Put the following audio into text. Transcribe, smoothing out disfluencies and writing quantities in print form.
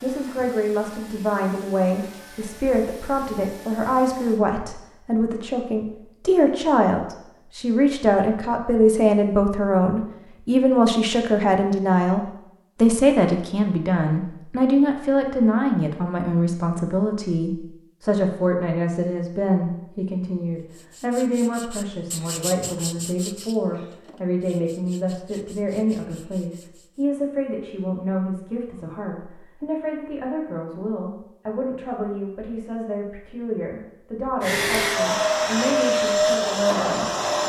Mrs. Gregory must have divined in a way the spirit that prompted it, for her eyes grew wet, and with a choking, "Dear child!" she reached out and caught Billy's hand in both her own, even while she shook her head in denial. "They say that it can be done, and I do not feel like denying it on my own responsibility. Such a fortnight as it has been," he continued, "every day more precious and more delightful than the day before, every day making me less fit to bear any other place. He is afraid that she won't know his gift is a harp, and afraid that the other girls will. I wouldn't trouble you, but he says they're peculiar. The daughters help them, and they need to be